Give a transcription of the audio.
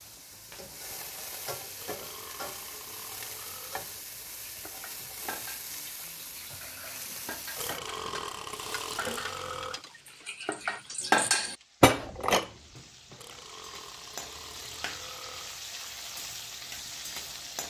(no speech)